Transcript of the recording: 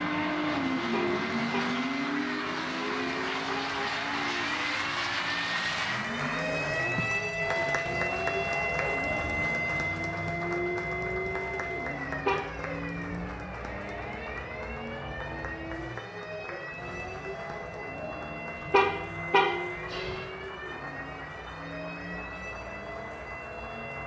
(no speech)